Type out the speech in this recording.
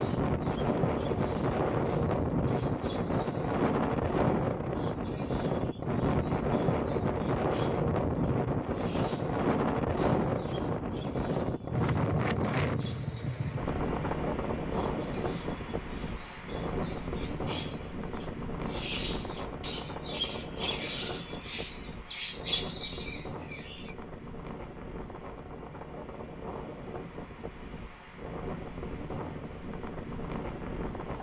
(no speech)